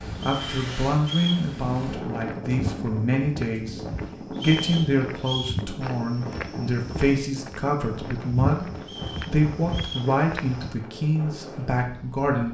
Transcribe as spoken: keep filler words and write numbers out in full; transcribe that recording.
After blundering about like this for many days, getting their clothes torn and their faces covered with mud, they walked right into the King's back garden.